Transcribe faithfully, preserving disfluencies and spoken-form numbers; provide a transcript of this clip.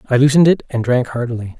I loosened it and drank heartily.